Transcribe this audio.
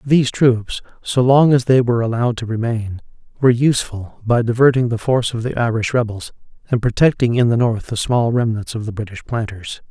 These troops, so long as they were allowed to remain, were useful by diverting the force of the Irish rebels and protecting in the north the small remnants of the British planters.